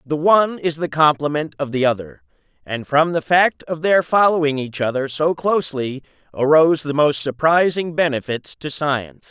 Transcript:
The one is the complement of the other, and from the fact of their following each other so closely arose the most surprising benefits to science.